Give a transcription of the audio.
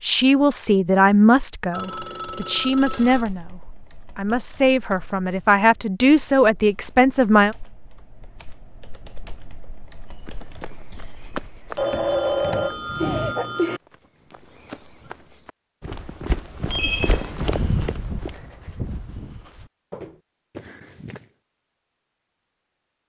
She will see that I must go, but she must never know. I must save her from it if I have to do so at the expense of my...